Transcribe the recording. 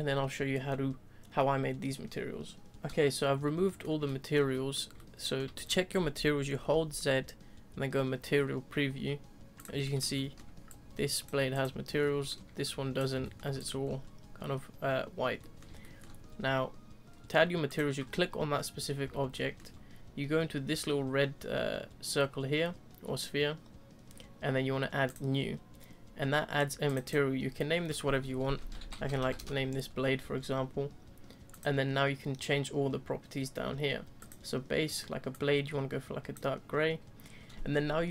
and then I'll show you how I made these materials. Okay, so I've removed all the materials. So to check your materials, you hold Z and then go material preview. As you can see, this blade has materials, this one doesn't, as it's all kind of white. Now to add your materials, you click on that specific object, you go into this little red circle here, or sphere, and then you want to add new, and that adds a material. You can name this whatever you want. I can like name this blade, for example, and then now you can change all the properties down here. So base, like a blade, you want to go for like a dark gray, and then now you